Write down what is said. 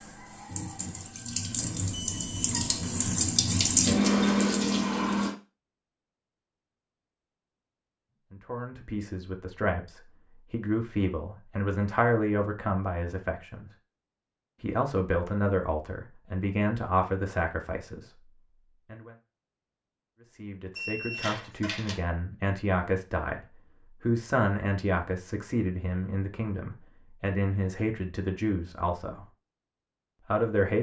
And torn to pieces with the stripes, he grew feeble, and was entirely overcome by his affections. He also built another altar, and began to offer the sacrifices. And when it received its sacred constitution again, Antiochus died, whose son Antiochus succeeded him in the kingdom, and in his hatred to the Jews also. Out of their hatred